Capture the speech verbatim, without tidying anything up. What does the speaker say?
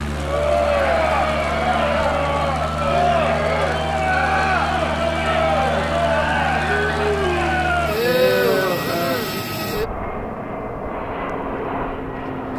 (no speech)